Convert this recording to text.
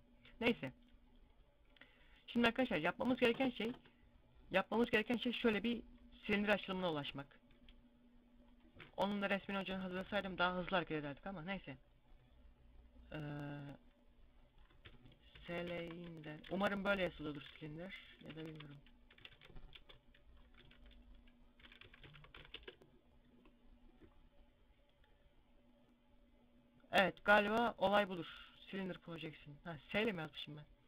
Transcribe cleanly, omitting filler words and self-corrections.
Neyse. Şimdi arkadaşlar yapmamız gereken şey şöyle bir silindir açılımına ulaşmak. Onun da resmini önceden hazırlasaydım daha hızlı hareket ederdik ama neyse. Silindir. Umarım böyle yazılıyordur silindir. Ya da bilmiyorum. Evet galiba olay budur. Cylinder Projection. Ha S ile mi yazmışım ben?